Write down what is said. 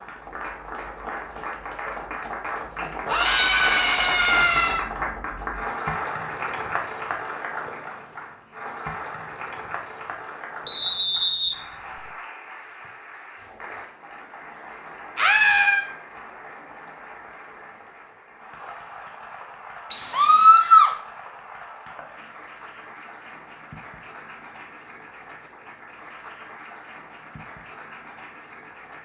(no speech)